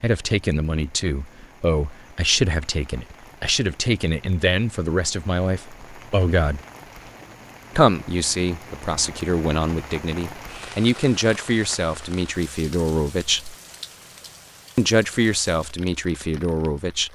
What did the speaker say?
I'd have taken the money too. Oh, I should have taken it. I should have taken it, and then, for the rest of my life, oh God. Come, you see, the prosecutor went on with dignity, and you can judge for yourself, Dmitri Fyodorovich.